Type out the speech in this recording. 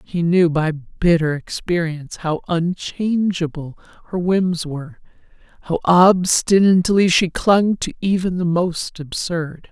He knew by bitter experience how unchangeable her whims were, how obstinately she clung to even the most absurd.